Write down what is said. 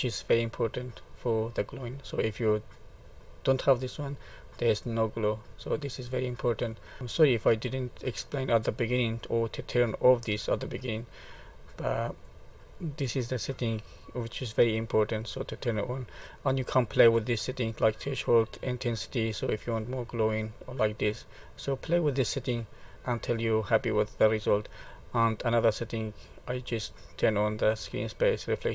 which is very important for the gluing. So if you don't have this one, there's no glue. So this is very important. I'm sorry if I didn't explain at the beginning or to turn off this at the beginning, but this is the setting which is very important, so to turn it on. And you can play with this setting like threshold, intensity, so if you want more glowing or like this. So play with this setting until you're happy with the result. And another setting, I just turn on the screen space reflection.